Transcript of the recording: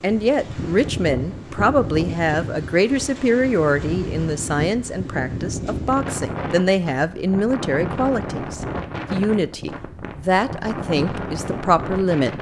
And yet, rich men probably have a greater superiority in the science and practice of boxing than they have in military qualities. Unity. That, I think, is the proper limit